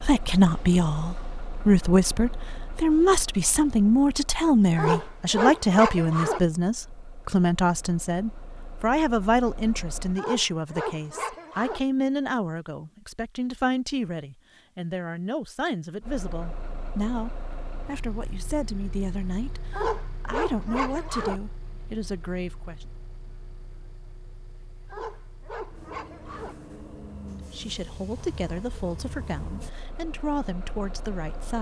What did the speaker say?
"That cannot be all," Ruth whispered. "There must be something more to tell, Mary." "I should like to help you in this business," Clement Austin said, "for I have a vital interest in the issue of the case. I came in an hour ago, expecting to find tea ready, and there are no signs of it visible. Now, after what you said to me the other night, I don't know what to do." "It is a grave question." She should hold together the folds of her gown and draw them towards the right side.